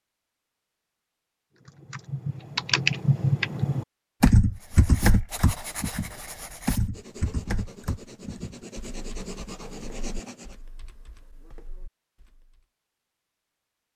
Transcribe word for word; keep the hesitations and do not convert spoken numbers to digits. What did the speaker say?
(no speech)